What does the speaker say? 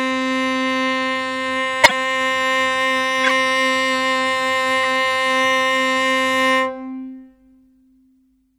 (no speech)